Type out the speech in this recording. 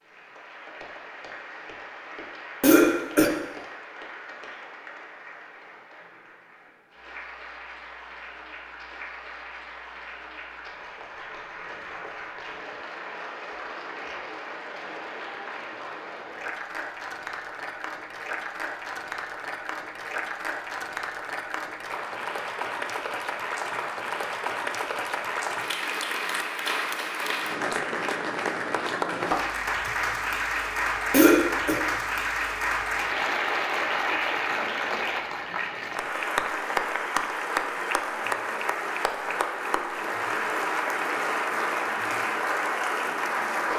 (no speech)